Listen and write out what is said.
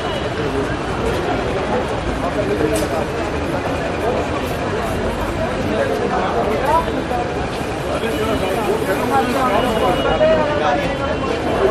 (no speech)